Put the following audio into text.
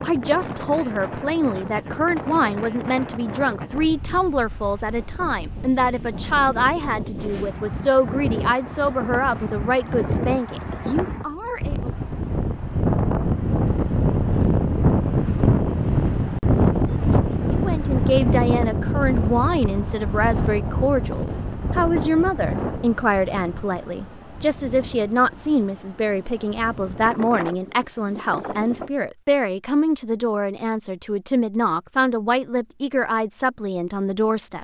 I just told her plainly that currant wine wasn't meant to be drunk 3 tumblerfuls at a time, and that if a child I had to do with was so greedy, I'd sober her up with a right good spanking. You are able to... You went and gave Diana currant wine instead of raspberry cordial. How is your mother? Inquired Anne politely, just as if she had not seen Mrs. Barry picking apples that morning in excellent health and spirits. Barry, coming to the door in answer to a timid knock, found a white-lipped, eager-eyed suppliant on the doorstep.